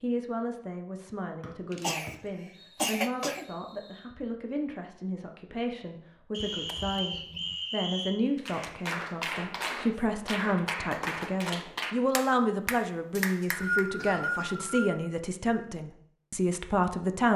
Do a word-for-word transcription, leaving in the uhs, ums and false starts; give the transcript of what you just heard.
He as well as they was smiling at a good long spin, and Margaret thought that the happy look of interest in his occupation was a good sign. Then, as a new thought came across her, she pressed her hands tightly together. You will allow me the pleasure of bringing you some fruit again if I should see any that is tempting. Seest part of the town